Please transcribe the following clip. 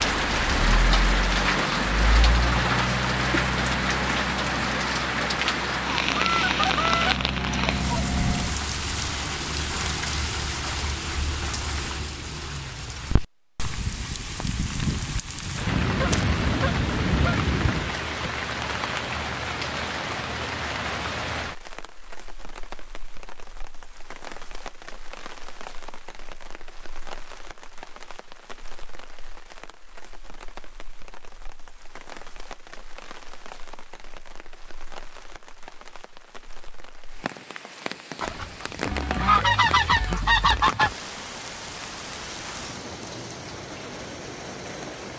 (no speech)